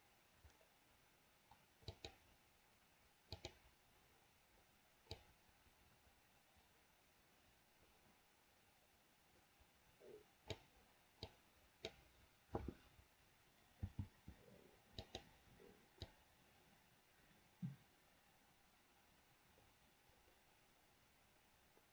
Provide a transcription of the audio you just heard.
(no speech)